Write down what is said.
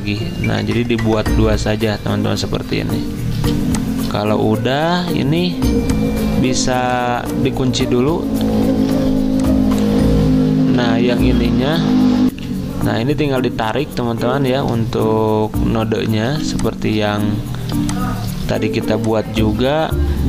Nah, jadi dibuat 2 saja teman-teman seperti ini. Kalau udah, ini bisa dikunci dulu. Nah, yang ininya, nah ini tinggal ditarik teman-teman ya untuk nodenya seperti yang tadi kita buat juga.